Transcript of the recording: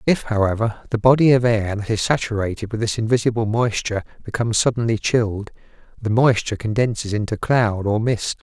If, however, the body of air that is saturated with this invisible moisture becomes suddenly chilled, the moisture condenses into cloud or mist.